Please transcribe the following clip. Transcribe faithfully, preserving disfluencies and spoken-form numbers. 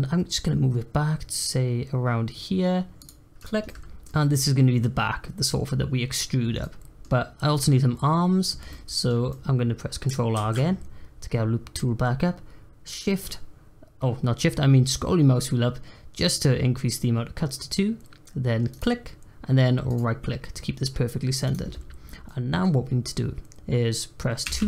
I'm just going to move it back to say around here, click, and this is going to be the back of the sofa that we extrude up. But I also need some arms, so I'm going to press Control R again to get our loop tool back up. Shift, oh not shift, I mean scroll your mouse wheel up just to increase the amount of cuts to two, then click, and then right click to keep this perfectly centered. And now what we need to do is press two